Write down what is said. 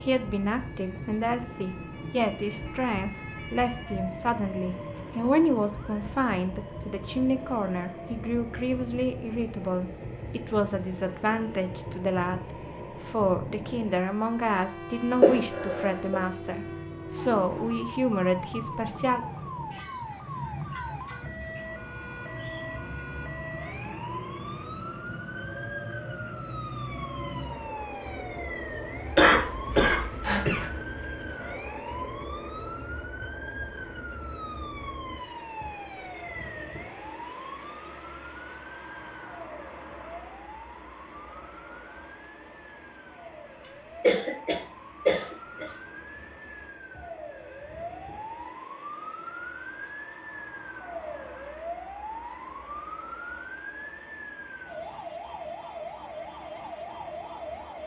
He had been active and healthy, yet his strength left him suddenly, and when he was confined to the chimney corner he grew grievously irritable. It was a disadvantage to the lad, for the kinder among us did not wish to fret the master, so we humoured his partiality.